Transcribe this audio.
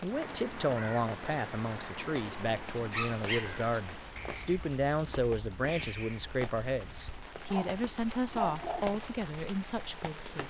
He went tiptoeing along a path amongst the trees back toward the end of the wooded garden, stooping down so as the branches wouldn't scrape our heads. He had ever sent us off all together in such good case.